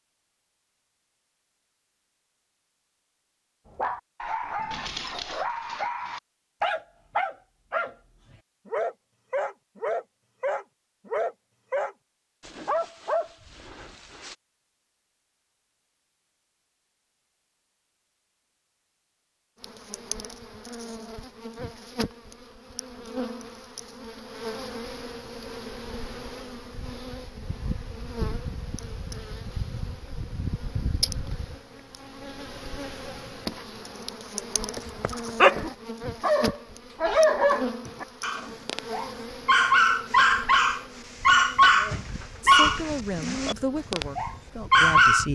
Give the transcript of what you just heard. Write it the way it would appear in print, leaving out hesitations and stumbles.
Rim of the wickerwork. Felt glad to see